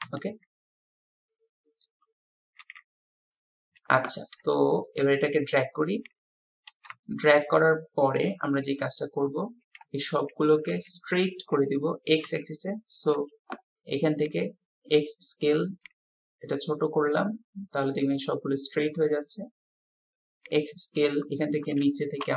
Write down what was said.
ওকে আচ্ছা, তো এবার এটাকে ড্র্যাগ করি। ড্র্যাগ করার পরে আমরা যে কাজটা করব, এই সবগুলোকে স্ট্রেট করে দিব এক্স অ্যাক্সিসে। সো এখান থেকে এক্স স্কেল এটা ছোট করলাম, তাহলে দেখবেন সবগুলো স্ট্রেট হয়ে যাচ্ছে। এক্স স্কেল এখান থেকে নিচে থেকে